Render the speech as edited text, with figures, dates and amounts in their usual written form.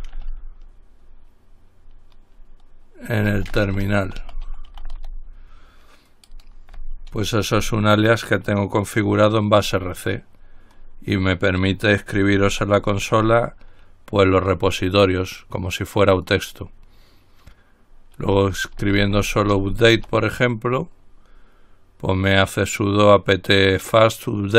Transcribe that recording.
en el terminal. Pues eso es un alias que tengo configurado en BaseRC y me permite escribiros en la consola pues los repositorios como si fuera un texto. Luego escribiendo solo update, por ejemplo, pues me hace sudo apt fast update